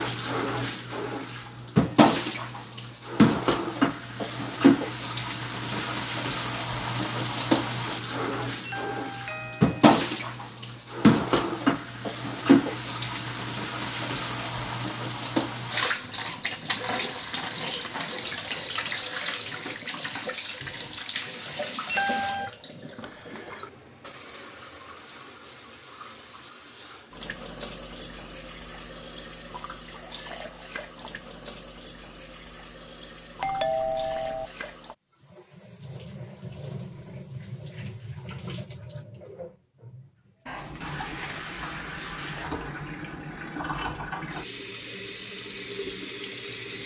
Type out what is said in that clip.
(no speech)